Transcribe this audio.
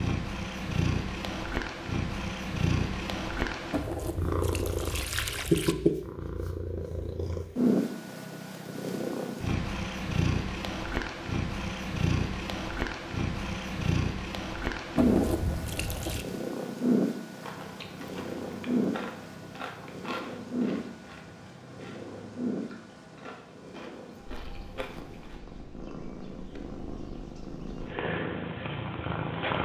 (no speech)